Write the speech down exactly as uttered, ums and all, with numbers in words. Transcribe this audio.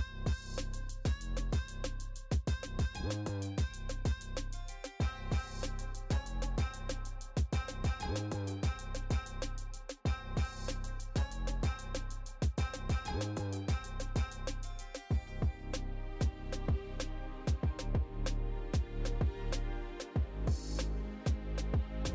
(no speech)